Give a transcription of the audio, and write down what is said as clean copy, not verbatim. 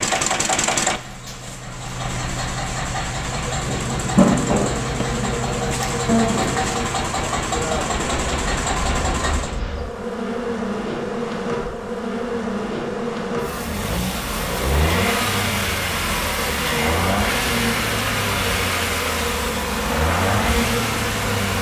(no speech)